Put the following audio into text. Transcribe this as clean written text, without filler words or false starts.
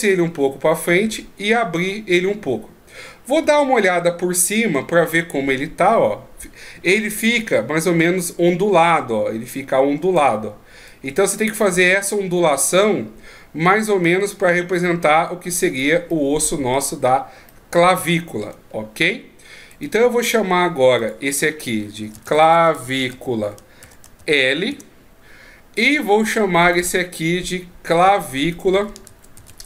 ele um pouco para frente e abrir ele um pouco. Vou dar uma olhada por cima para ver como ele tá, ó. Ele fica mais ou menos ondulado, ó. Ele fica ondulado, ó. Então você tem que fazer essa ondulação mais ou menos para representar o que seria o osso nosso da clavícula, ok? Então eu vou chamar agora esse aqui de clavícula L e vou chamar esse aqui de clavícula